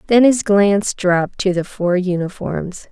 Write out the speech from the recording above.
Then his glance dropped to the 4 uniforms.